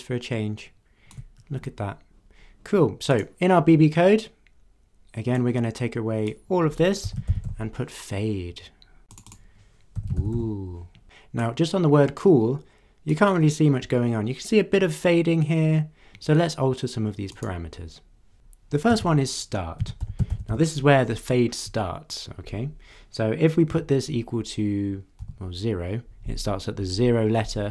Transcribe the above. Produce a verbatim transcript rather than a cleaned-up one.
for a change. Look at that. Cool. So in our B B code, again, we're going to take away all of this and put fade. Ooh. Now, just on the word cool, you can't really see much going on. You can see a bit of fading here. So let's alter some of these parameters. The first one is start. Now this is where the fade starts, okay? So if we put this equal to well, zero, it starts at the zero letter